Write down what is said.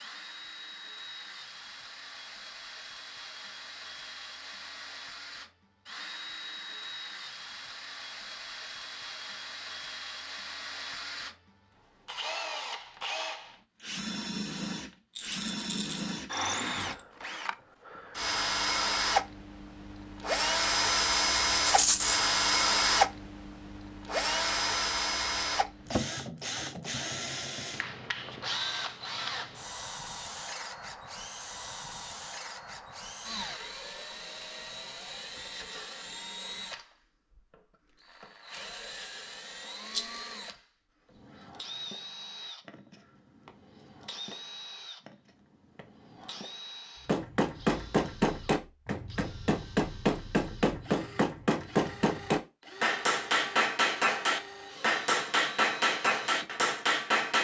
(no speech)